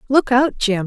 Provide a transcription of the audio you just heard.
Look out, Jim.